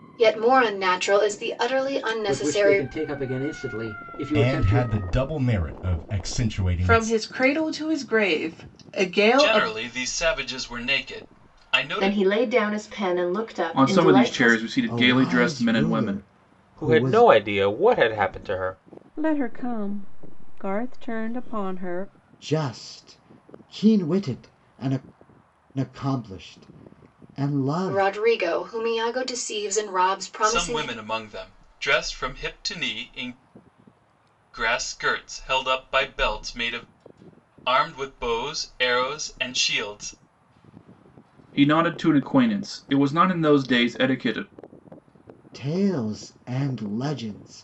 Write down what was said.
Yet more unnatural is the utterly unnecessary... Which they can take up again instantly if you and had the double merit of accentuating... From his cradle to his grave, a gale Generally, these savages were naked. I noted... Then he laid down his pen and looked up... On some of these chairs, we seated gaily dressed men and women, who had no idea what had happened to her. Let her come. Garth turned upon her. Just, keen-witted, and accomplished, and loved. Rodrigo, whom Iago deceives and robs, promising... Some women among them, dressed from hip to knee in grass skirts held up by belts made of... armed with bows, arrows, and shields. He nodded to an acquaintance. It was not in those days etiquette. Tales and legends